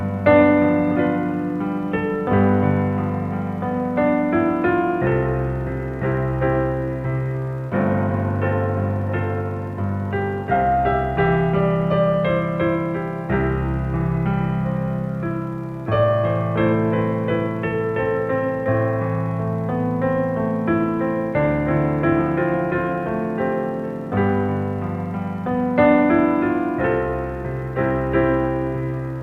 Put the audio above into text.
(no speech)